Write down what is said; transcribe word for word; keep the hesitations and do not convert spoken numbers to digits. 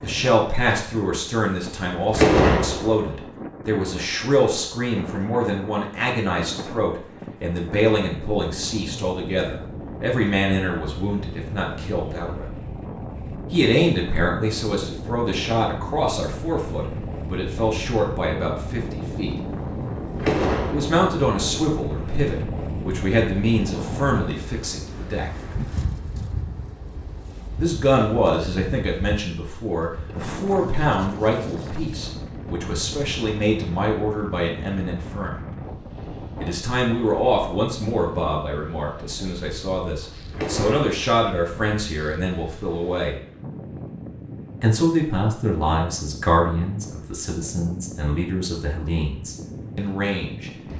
The shell passed through her stern this time also and exploded. There was a shrill scream from more than one agonized throat, and the bailing and pulling ceased altogether. Every man in her was wounded, if not killed outright. He had aimed, apparently, so as to throw the shot across our forefoot, but it fell short by about fifty feet. It was mounted on a swivel or pivot, which we had the means of firmly fixing to the deck. This gun was, as I think I've mentioned before, a four-pound rifled piece, which was specially made to my order by an eminent firm. "It is time we were off once more, Bob," I remarked as soon as I saw this. "So another shot at our friends here, and then we'll fill away." And so they passed their lives as guardians of the citizens and leaders of the Hellenes, in range,